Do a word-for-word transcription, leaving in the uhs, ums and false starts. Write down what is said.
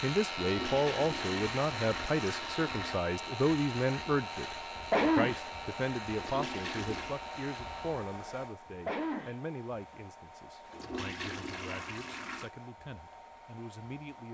In this way Paul also would not have Titus circumcised, though these men urged it. Christ defended the apostles who had plucked ears of corn on the Sabbath day, and many like instances. The rank given to the graduates, second lieutenant, and was immediately